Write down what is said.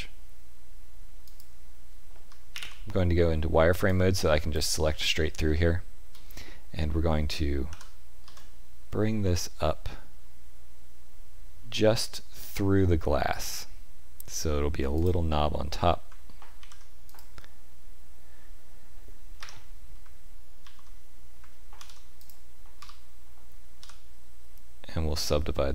I'm going to go into wireframe mode so I can just select straight through here, and we're going to bring this up just through the glass, so it'll be a little knob on top. And we'll subdivide